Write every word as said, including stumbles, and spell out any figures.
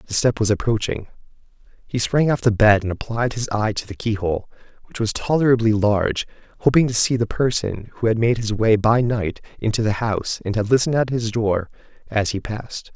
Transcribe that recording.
The step was approaching. He sprang off the bed and applied his eye to the keyhole, which was tolerably large, hoping to see the person who had made his way by night into the house and had listened at his door as he passed.